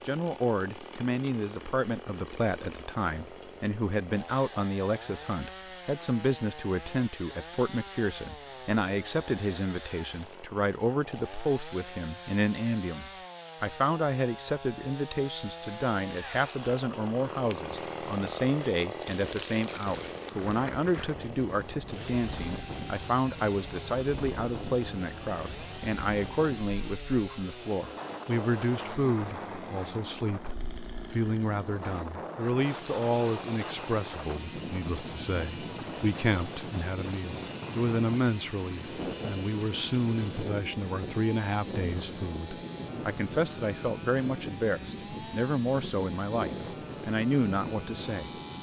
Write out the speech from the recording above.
General Ord, commanding the Department of the Platte at the time, and who had been out on the Alexis hunt, had some business to attend to at Fort McPherson, and I accepted his invitation to ride over to the post with him in an ambulance. I found I had accepted invitations to dine at half a dozen or more houses on the same day and at the same hour, but when I undertook to do artistic dancing, I found I was decidedly out of place in that crowd, and I accordingly withdrew from the floor. We've reduced food, also sleep, feeling rather done. The relief to all is inexpressible, needless to say. We camped and had a meal. It was an immense relief, and we were soon in possession of our 3.5 days' food. I confess that I felt very much embarrassed, never more so in my life, and I knew not what to say.